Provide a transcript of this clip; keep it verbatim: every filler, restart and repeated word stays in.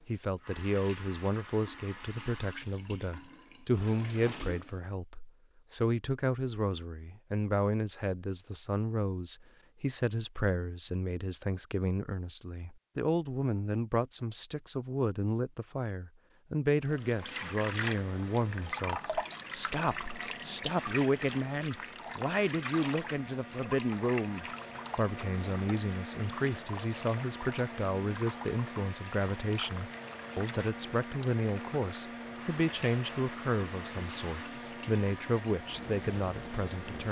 He felt that he owed his wonderful escape to the protection of Buddha, to whom he had prayed for help. So he took out his rosary, and bowing his head as the sun rose, he said his prayers and made his thanksgiving earnestly. The old woman then brought some sticks of wood and lit the fire, and bade her guest draw near and warm himself. "Stop! Stop, you wicked man! Why did you look into the forbidden room?" Barbicane's uneasiness increased as he saw his projectile resist the influence of gravitation, or that its rectilineal course could be changed to a curve of some sort, the nature of which they could not at present determine.